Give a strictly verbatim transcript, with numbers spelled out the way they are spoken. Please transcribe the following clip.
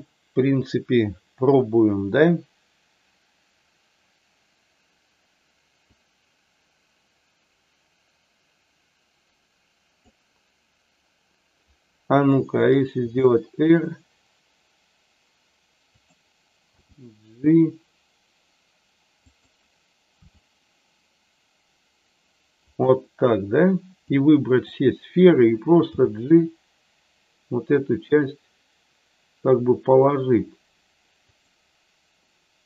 В принципе, пробуем, да? А ну-ка, если сделать R, G, вот так, да? И выбрать все сферы и просто G, вот эту часть как бы положить.